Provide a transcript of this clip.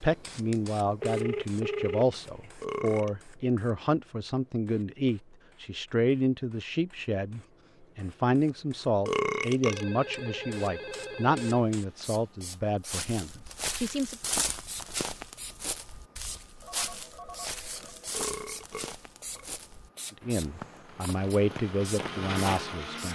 Peck, meanwhile, got into mischief also, for in her hunt for something good to eat, she strayed into the sheep shed, and finding some salt, ate as much as she liked, not knowing that salt is bad for him. She seems... in on my way to visit the rhinoceros family.